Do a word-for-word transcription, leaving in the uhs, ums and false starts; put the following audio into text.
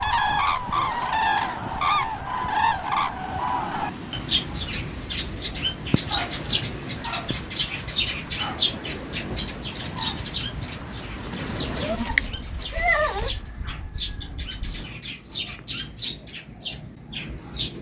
(no speech)